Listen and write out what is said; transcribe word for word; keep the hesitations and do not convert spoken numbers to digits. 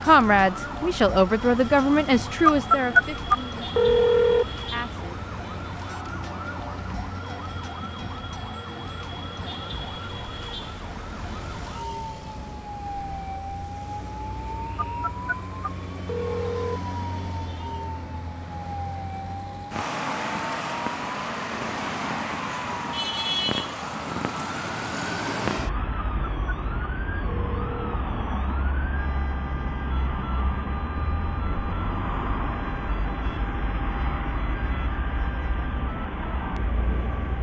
Comrades, we shall overthrow the government as true as there are fifteen acid.